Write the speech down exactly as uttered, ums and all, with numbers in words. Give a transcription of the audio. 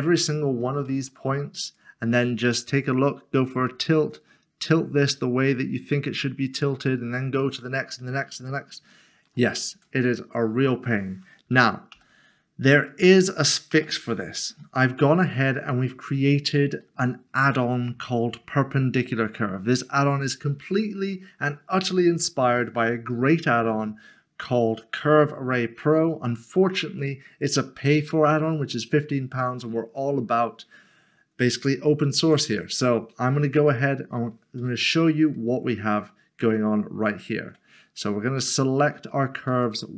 every single one of these points and then just take a look, go for a tilt, tilt this the way that you think it should be tilted, and then go to the next and the next and the next. Yes, it is a real pain. Now, there is a fix for this. I've gone ahead and we've created an add-on called Perpendicular Curve. This add-on is completely and utterly inspired by a great add-on called Curve Array Pro. Unfortunately, it's a pay-for add-on, which is fifteen pounds, and we're all about basically open source here. So I'm going to go ahead, I'm going to show you what we have going on right here. So we're going to select our curves